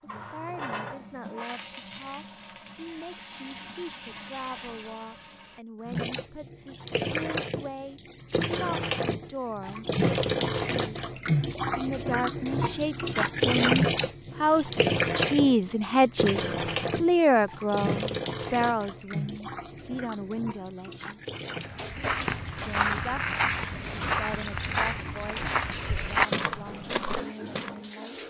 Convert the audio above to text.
The farmer does not love to talk. He makes me teach a gravel walk. And when he puts his tools away, he locks the door and takes the key. In the darkness shapes of things, houses, trees, and hedges, clearer grow, sparrows' wings beat on window ledges. Johnny Duck, he said in a gruff voice, that ran along the moonlight,